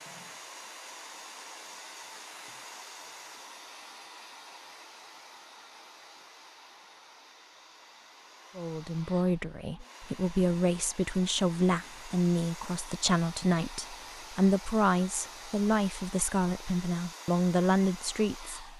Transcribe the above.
Gold embroidery. It will be a race between Chauvelin and me across the Channel tonight, and the prize, the life of the Scarlet Pimpernel, along the London streets,